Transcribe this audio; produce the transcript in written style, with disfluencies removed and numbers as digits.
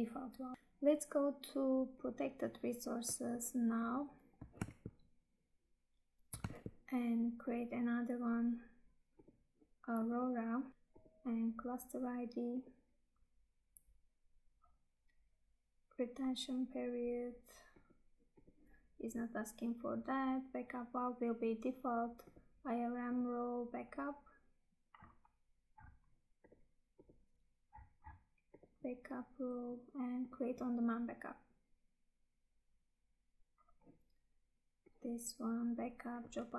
default one. Let's go to protected resources now and create another one, Aurora, and cluster ID, retention period is not asking for that. Backup valve will be default, IRM role backup, role, and create on-demand backup. This one, backup job